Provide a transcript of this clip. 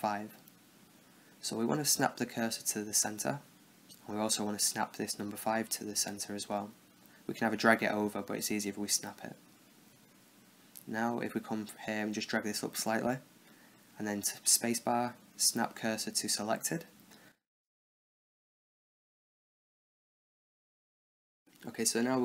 5. So we want to snap the cursor to the center. We also want to snap this number 5 to the center as well. We can have a drag it over, but it's easier if we snap it. Now if we come here and just drag this up slightly, and then spacebar, snap cursor to selected. Okay, so now